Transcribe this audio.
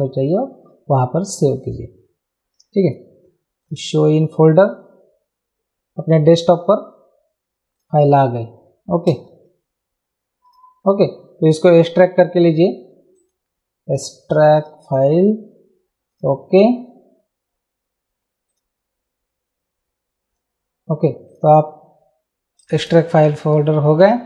चाहिए वहाँ पर सेव कीजिए। ठीक है, शो इन फोल्डर, अपने डेस्कटॉप पर फाइल आ गई। ओके, तो इसको एक्सट्रैक्ट करके लीजिए, एक्सट्रैक्ट फाइल। ओके, तो आप एक्सट्रैक्ट फाइल फोल्डर हो गए।